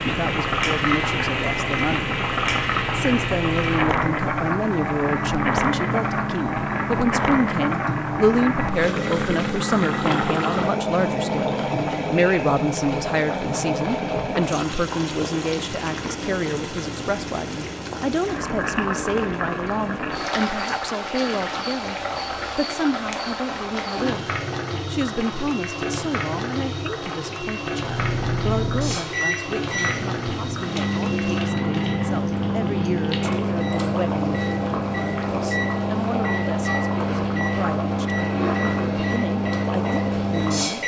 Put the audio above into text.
That was before the Matrix, I guess, the mannequin. Since then, Lillian had been cut by many of her old chums, and she felt keen. But when spring came, Lillian prepared to open up her summer campaign on a much larger scale. Mary Robinson was hired for the season, and John Perkins was engaged to act as carrier with his express wagon. "I don't expect smooth sailing right along, and perhaps I'll fail altogether, but somehow I don't believe I will. She has been promised so long, and I hate to disappoint the child. But our girl left last week, and I cannot possibly make all the cakes and things myself. Every year or two there have been a wedding and a picnic at our house, and one old Essex girl has been the bride each time. Before beginning, I think, Lilian,